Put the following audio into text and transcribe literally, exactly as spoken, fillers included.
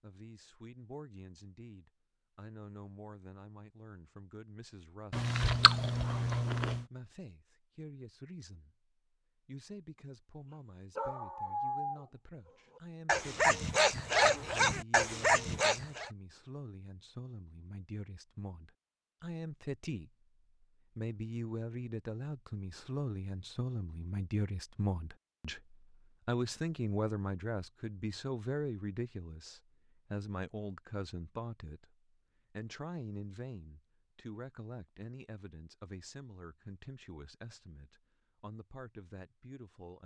Of these Swedenborgians indeed, I know no more than I might learn from good Missus Russ. My faith, curious reason. You say because poor Mama is buried there, you will not approach. I am fatigued. You will answer me slowly and solemnly, my dearest Maud. I am fatigued. Maybe you will read it aloud to me slowly and solemnly, my dearest Maud. I was thinking whether my dress could be so very ridiculous as my old cousin thought it, and trying in vain to recollect any evidence of a similar contemptuous estimate on the part of that beautiful